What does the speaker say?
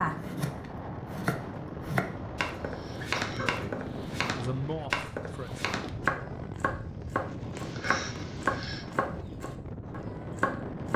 The moth fresh.